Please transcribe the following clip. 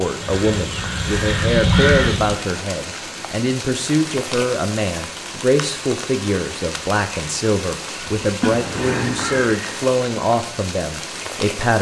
A woman, with her hair coiled about her head, and in pursuit of her a man, graceful figures of black and silver, with a bright green surge flowing off from them, a pattern